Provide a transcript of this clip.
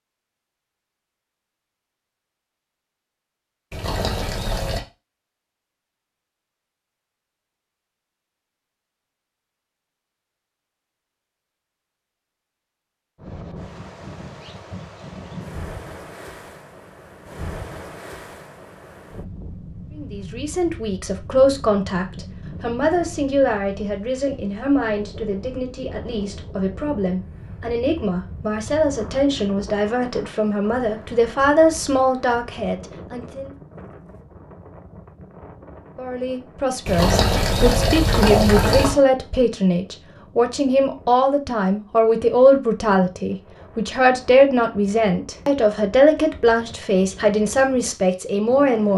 During these recent weeks of close contact, her mother's singularity had risen in her mind to the dignity at least of a problem, an enigma. Marcella's attention was diverted from her mother to their father's small dark head and thin, burly, prosperous, would speak to him with insolent patronage, watching him all the time, or with the old brutality, which Hurt dared not resent. The sight of her delicate blanched face had in some respects a more and more